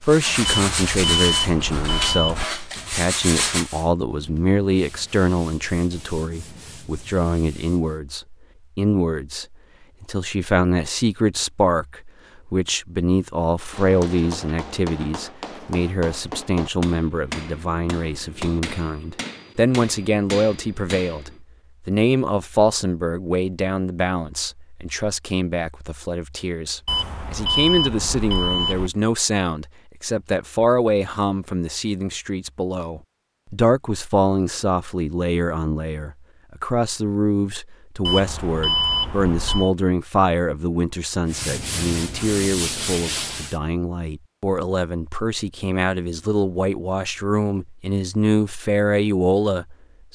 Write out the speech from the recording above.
First, she concentrated her attention on herself, detaching it from all that was merely external and transitory, withdrawing it inwards, until she found that secret spark which, beneath all frailties and activities, made her a substantial member of the divine race of humankind. Then once again loyalty prevailed. The name of Felsenburgh weighed down the balance, and trust came back with a flood of tears. As he came into the sitting room, there was no sound, except that faraway hum from the seething streets below. Dark was falling softly layer on layer. Across the roofs to westward burned the smoldering fire of the winter sunset, and the interior was full of the dying light. 4:11, Percy came out of his little whitewashed room in his new ferraiuola,